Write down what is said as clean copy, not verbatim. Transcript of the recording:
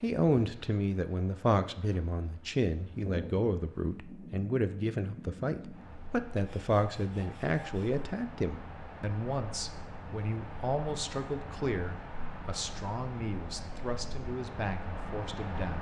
He owned to me that when the fox bit him on the chin, he let go of the brute and would have given up the fight, but that the fox had then actually attacked him. And once, when he almost struggled clear, a strong knee was thrust into his back and forced him down.